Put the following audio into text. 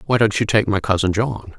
Why don't you take my cousin John?